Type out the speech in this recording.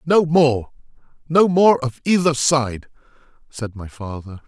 No more! No more of either side," said my father.